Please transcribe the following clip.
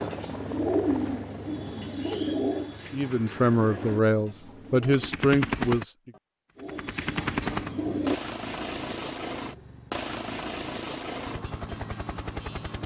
Even tremor of the rails, but his strength was...